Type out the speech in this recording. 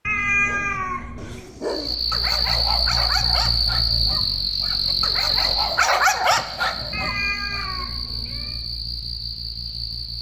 (no speech)